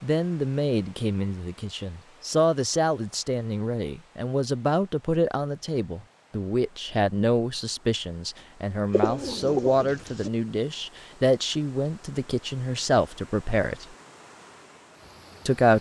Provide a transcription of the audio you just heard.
Then the maid came into the kitchen, saw the salad standing ready, and was about to put it on the table. The witch had no suspicions, and her mouth so watered for the new dish that she went to the kitchen herself to prepare it. Took out